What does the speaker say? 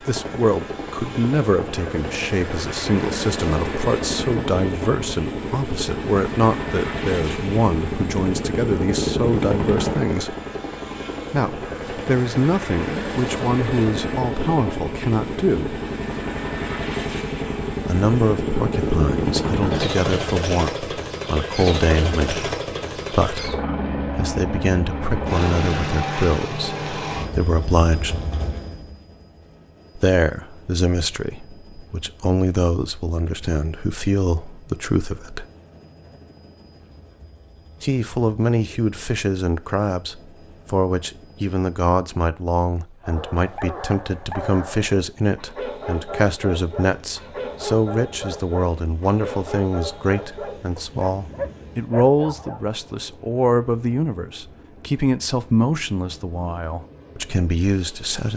This world could never have taken shape as a single system out of parts so diverse and opposite, were it not that there's one who joins together these so diverse things. Now, there is nothing which one who is all-powerful cannot do. A number of porcupines huddled together for warmth on a cold day in winter, but as they began to prick one another with their quills, they were obliged. There is a mystery which only those will understand who feel the truth of it. Sea full of many-hued fishes and crabs, for which even the gods might long, and might be tempted to become fishers in it, and casters of nets, so rich is the world in wonderful things great and small. It rolls the restless orb of the universe, keeping itself motionless the while, which can be used to set